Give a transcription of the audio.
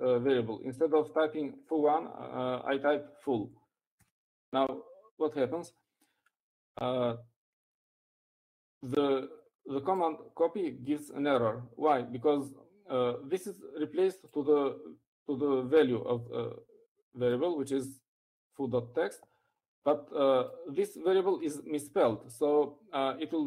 variable. Instead of typing full1, I type full. Now, what happens? The command copy gives an error. Why? Because this is replaced to the value of variable, which is full.text, but this variable is misspelled, so it will